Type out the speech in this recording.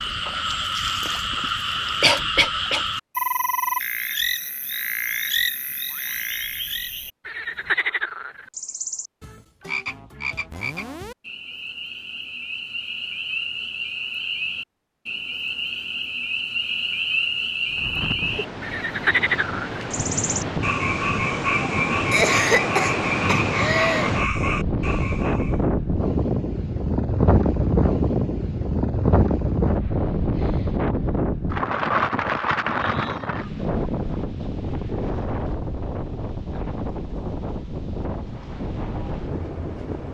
(no speech)